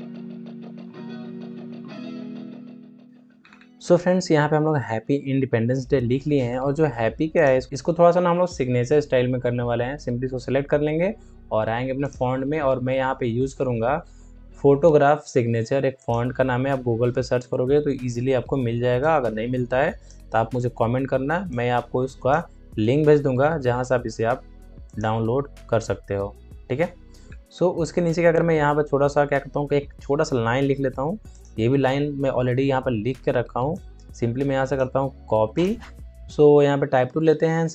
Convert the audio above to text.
So friends यहाँ पे हम लोग हैप्पी इंडिपेंडेंस डे लिख लिए हैं और जो हैप्पी क्या है इसको थोड़ा सा ना हम लोग सिग्नेचर स्टाइल में करने वाले हैं। सिंपली इसको सेलेक्ट कर लेंगे और आएंगे अपने फॉन्ट में और मैं यहाँ पे यूज़ करूँगा फोटोग्राफ सिग्नेचर। एक फॉन्ट का नाम है, आप गूगल पे सर्च करोगे तो ईजिली आपको मिल जाएगा। अगर नहीं मिलता है तो आप मुझे कमेंट करना, मैं आपको इसका लिंक भेज दूँगा जहाँ से आप इसे आप डाउनलोड कर सकते हो। ठीक है, सो उसके नीचे क्या, अगर मैं यहाँ पर थोड़ा सा क्या करता हूँ कि एक छोटा सा लाइन लिख लेता हूँ। ये भी लाइन मैं ऑलरेडी यहाँ पर लिख के रखा हूँ। सिंपली मैं यहाँ से करता हूँ कॉपी। सो यहाँ पे टाइप टूल लेते हैं